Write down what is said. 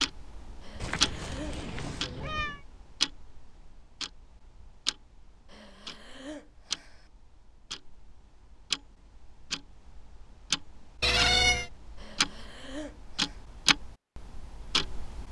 (no speech)